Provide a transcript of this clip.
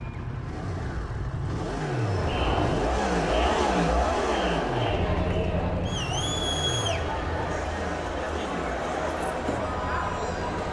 (no speech)